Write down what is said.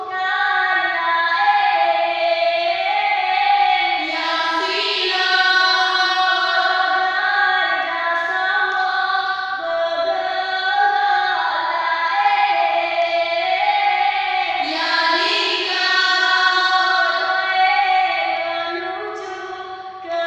(no speech)